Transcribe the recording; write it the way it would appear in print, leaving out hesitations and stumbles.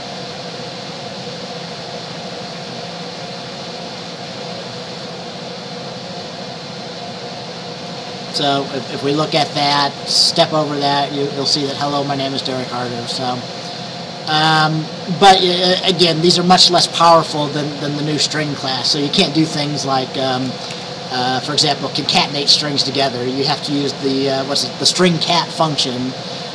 So if we look at that, step over that, you'll see that, hello, my name is Derek Harder. So, but again, these are much less powerful than the new string class. So you can't do things like, for example, concatenate strings together. You have to use the the string cat function